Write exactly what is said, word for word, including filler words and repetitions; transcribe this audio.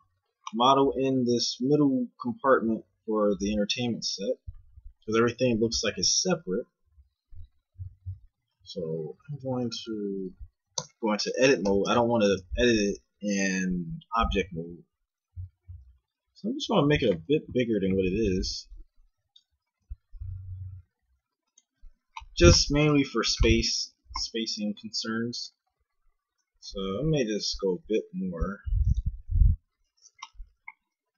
model in this middle compartment for the entertainment set, because everything looks like it's separate. So I'm going to go into edit mode. I don't want to edit it in object mode. So I'm just going to make it a bit bigger than what it is. Just mainly for space, spacing concerns. So I may just go a bit more.